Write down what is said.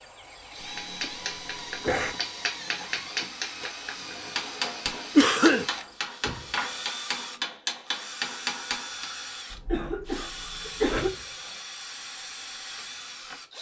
(no speech)